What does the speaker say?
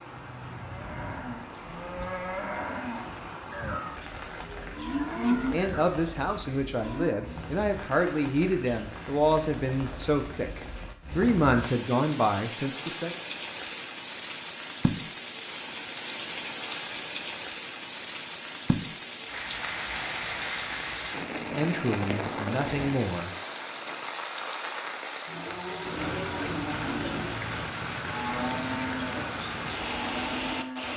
And of this house in which I live, and I have hardly heated them. The walls have been so thick. 3 months had gone by since the second. And truly, nothing more.